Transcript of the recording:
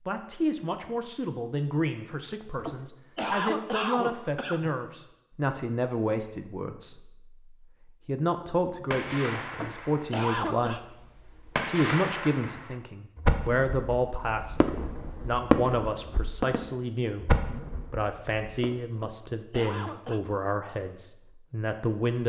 Black tea is much more suitable than green for sick persons, as it does not affect the nerves. Natty never wasted words. He had not talked a great deal in his 14 years of life, but he was much given to thinking. Where the ball passed, not one of us precisely knew, but I fancy it must have been over our heads, and that the wind